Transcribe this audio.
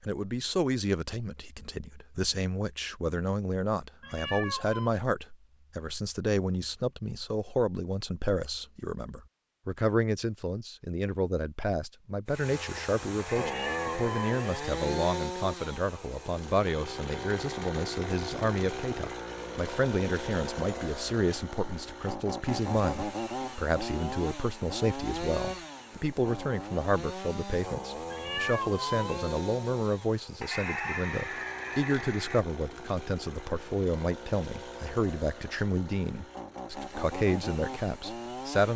"And it would be so easy of attainment," he continued, "this aim which, whether knowingly or not, I have always had in my heart, ever since the day when you snubbed me so horribly once in Paris, you remember." Recovering its influence, in the interval that had passed, my better nature sharply reproached him. The Porvenir must have a long and confident article upon Barrios and the irresistibleness of his army of Cayta. My friendly interference might be of serious importance to Cristel's peace of mind, perhaps even to her personal safety as well. The people returning from the harbor filled the pavements. A shuffle of sandals and a low murmur of voices ascended to the window. Eager to discover what the contents of the portfolio might tell me, I hurried back to Trimley Deen. Cockades in their caps sat on